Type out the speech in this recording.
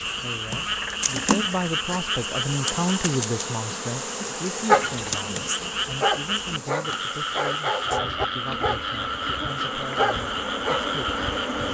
Alright. Deterred by the prospect of an encounter with this monster, Theseus went on, and even endeavored to persuade his wife to give up their search and to follow him to Styx.